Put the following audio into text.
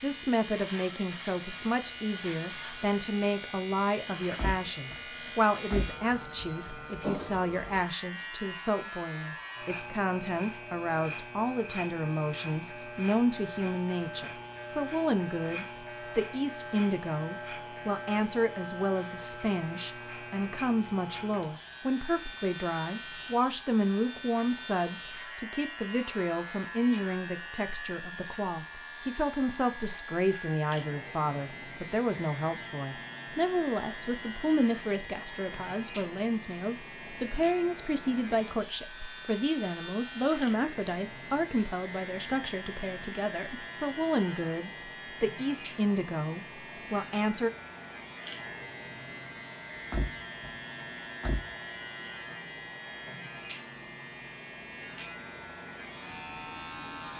This method of making soap is much easier than to make a lye of your ashes, while it is as cheap if you sell your ashes to the soap boiler. Its contents aroused all the tender emotions known to human nature. For woolen goods, the East Indigo will answer as well as the Spanish and comes much lower. When perfectly dry, wash them in lukewarm suds to keep the vitriol from injuring the texture of the cloth. He felt himself disgraced in the eyes of his father, but there was no help for it. Nevertheless, with the pulmoniferous gastropods, or land snails, the pairing is preceded by courtship. For these animals, though hermaphrodites, are compelled by their structure to pair together. For woolen goods, the East Indigo will answer